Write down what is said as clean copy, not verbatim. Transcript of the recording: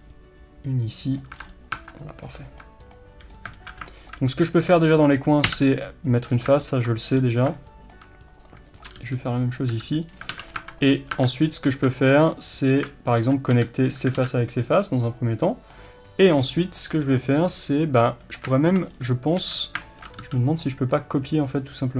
une ici. Voilà, parfait. Donc ce que je peux faire déjà dans les coins, c'est mettre une face, ça je le sais déjà. Je vais faire la même chose ici. Et ensuite, ce que je peux faire, c'est par exemple connecter ces faces avec ces faces dans un premier temps. Et ensuite, ce que je vais faire, c'est, je pourrais même, je pense, je me demande si je peux pas copier en fait tout simplement.